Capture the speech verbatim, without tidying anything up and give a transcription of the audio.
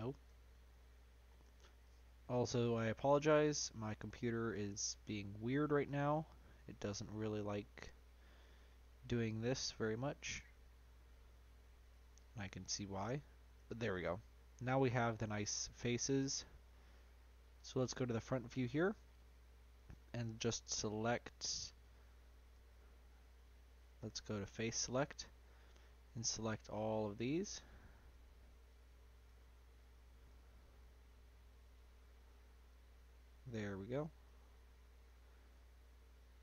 No. Also, I apologize. My computer is being weird right now. It doesn't really like doing this very much. I can see why. But there we go. Now we have the nice faces. So let's go to the front view here and just select, let's go to face select and select all of these. There we go.